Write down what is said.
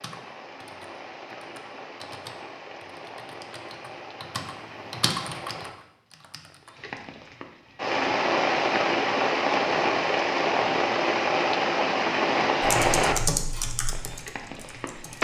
(no speech)